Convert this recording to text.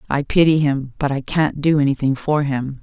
I pity him, but I can't do anything for him.